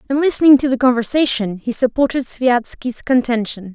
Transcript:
In listening to the conversation, he supported Sviatsky's contention.